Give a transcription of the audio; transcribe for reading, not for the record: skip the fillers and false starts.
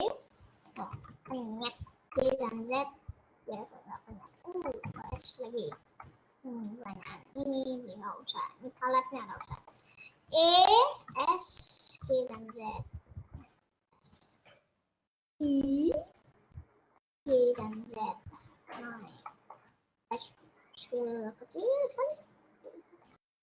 ingat klik dan Z biar nggak banyak lagi banyak ini nggak usah, ini colornya nggak usah. E S K dan Z, I K dan Z. Nah, kecil sekali.